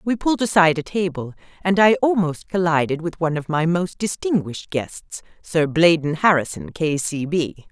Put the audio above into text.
We pulled aside a table, and I almost collided with one of my most distinguished guests, Sir Blaydon Harrison, KCB.